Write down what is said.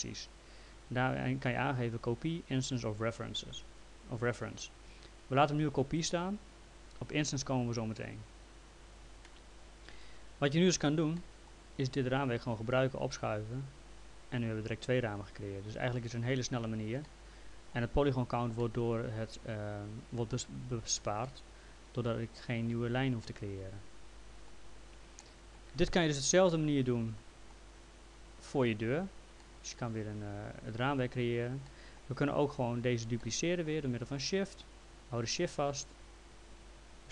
Daarin kan je aangeven kopie, instance of reference. We laten hem nu op kopie staan. Op instance komen we zo meteen. Wat je nu dus kan doen, is dit raamwerk gewoon gebruiken, opschuiven. En nu hebben we direct 2 ramen gecreëerd. Dus eigenlijk is het een hele snelle manier. En het polygon count wordt bespaard, doordat ik geen nieuwe lijn hoef te creëren. Dit kan je dus op dezelfde manier doen voor je deur. Dus je kan weer het raamwerk creëren. We kunnen ook gewoon deze dupliceren weer door middel van shift. Hou de shift vast.